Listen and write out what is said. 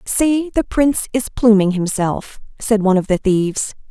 "See, the prince is pluming himself," said one of the thieves.